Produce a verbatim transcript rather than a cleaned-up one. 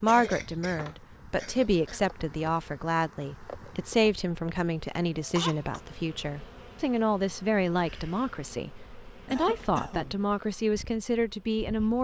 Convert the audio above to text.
Margaret demurred, but Tibby accepted the offer gladly. It saved him from coming to any decision about the future. Something in all this very like democracy, and I thought that democracy was considered to be an immortal